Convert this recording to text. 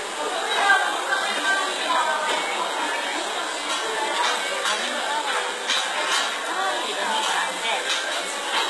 (no speech)